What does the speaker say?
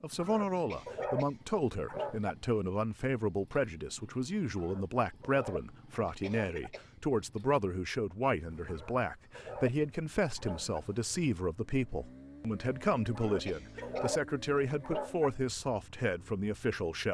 of Savonarola, the monk told her, in that tone of unfavorable prejudice which was usual in the black brethren, frati neri, towards the brother who showed white under his black, that he had confessed himself a deceiver of the people. The moment had come to Politian. The secretary had put forth his soft head from the official shell.